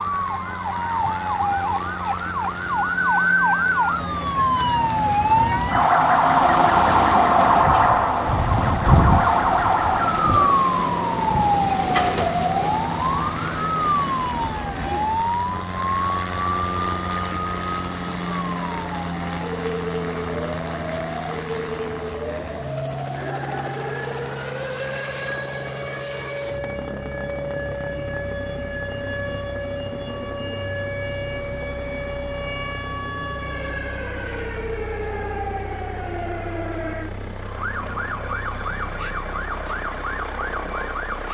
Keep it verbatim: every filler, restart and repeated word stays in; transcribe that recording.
(no speech)